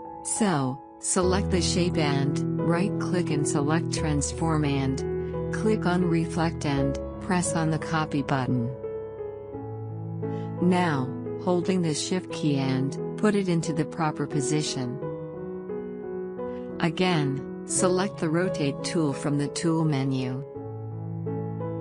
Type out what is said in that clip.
So, select the shape and right-click and select Transform and click on Reflect and press on the Copy button. Now, holding the Shift key and put it into the proper position. Again, select the Rotate tool from the Tool menu.